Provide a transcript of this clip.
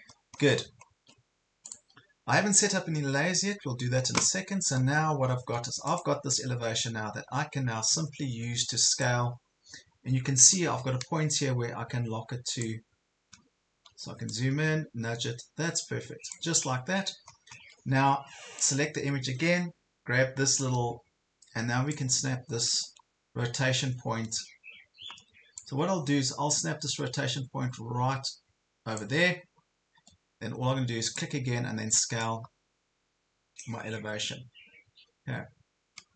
Good. I haven't set up any layers yet. We'll do that in a second. So now what I've got is I've got this elevation now that I can now simply use to scale. And you can see I've got a point here where I can lock it to. So I can zoom in, nudge it. That's perfect. Just like that. Now select the image again, grab this little, and now we can snap this rotation point. So what I'll do is I'll snap this rotation point right over there. Then all I'm going to do is click again and then scale my elevation. Okay.